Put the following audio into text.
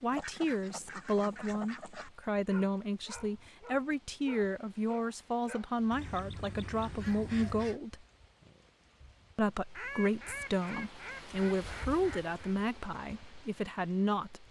"Why tears, beloved one?" cried the gnome anxiously. "Every tear of yours falls upon my heart like a drop of molten gold." Put up a great stone and would have hurled it at the magpie if it had not